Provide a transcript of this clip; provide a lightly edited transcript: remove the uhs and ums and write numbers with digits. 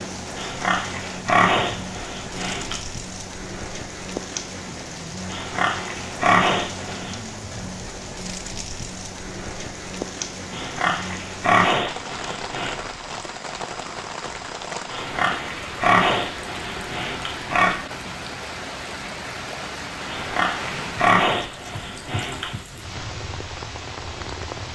(no speech)